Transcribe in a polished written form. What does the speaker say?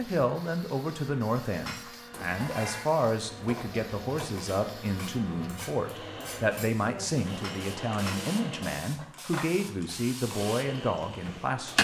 the hill and over to the north end, and as far as we could get the horses up into Moon Fort, that they might sing to the Italian image man who gave Lucy the boy and dog in plaster.